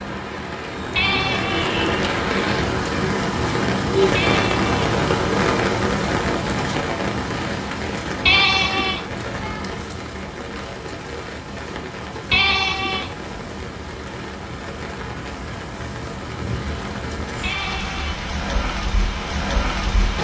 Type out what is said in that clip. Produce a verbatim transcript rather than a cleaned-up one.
(no speech)